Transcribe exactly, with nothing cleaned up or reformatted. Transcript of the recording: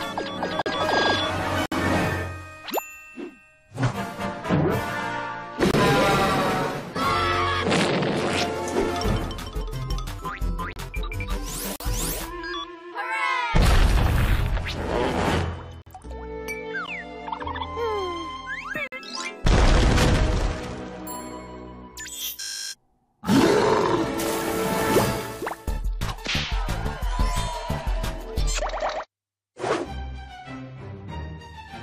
(no speech)